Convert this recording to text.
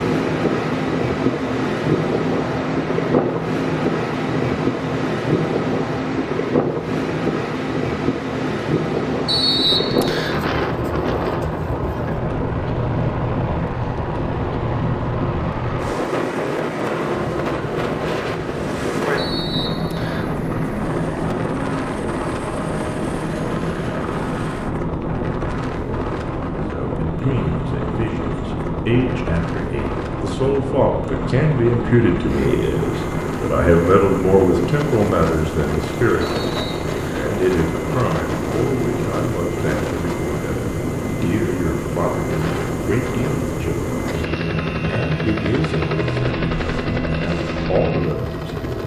Age after age, the sole fault that can be imputed to me is that I have meddled more with temporal matters than with spiritual, and it is a crime for which I must answer before heaven. Dear, your father gives a great deal of children, and it is a good thing. All the others